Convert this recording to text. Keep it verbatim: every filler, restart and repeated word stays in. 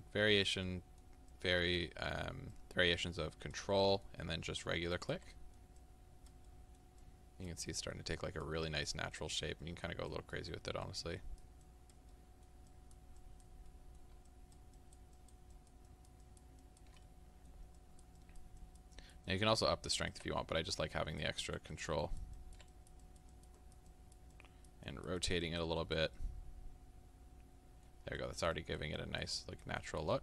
variation, vari um, variations of control, and then just regular click. You can see it's starting to take like a really nice natural shape, and you can kind of go a little crazy with it, honestly. Now you can also up the strength if you want, but I just like having the extra control. And rotating it a little bit. There you go, that's already giving it a nice like natural look.